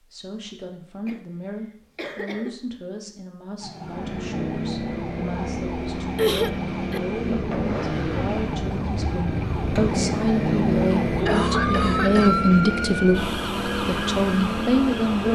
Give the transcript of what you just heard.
So she got in front of the mirror and loosened hers in a mass of lighter shores, a mass that was too long and only went prior to Lucky's coming. Outside of the way, out of a vindictive look that told him plainer than words.